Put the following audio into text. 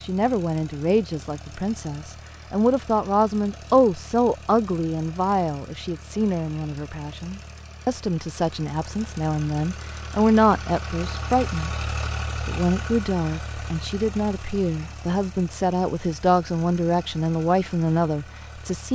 She never went into rages like the princess, and would have thought Rosamond oh so ugly and vile if she had seen her in one of her passions. Accustomed to such an absence now and then, and were not at first frightened. But when it grew dark and she did not appear, the husband set out with his dogs in one direction and the wife in another, to seek